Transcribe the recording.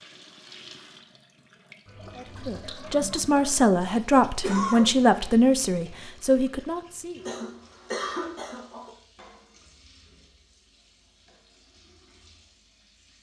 just as Marcella had dropped him when she left the nursery, so he could not see.